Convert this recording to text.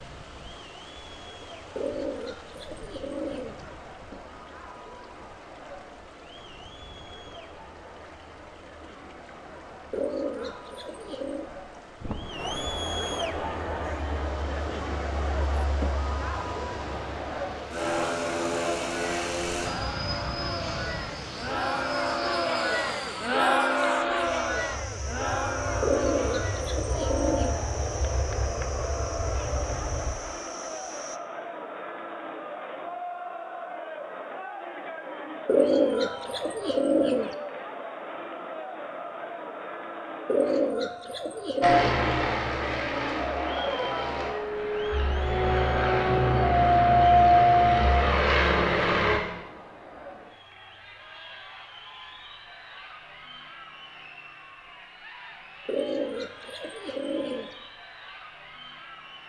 (no speech)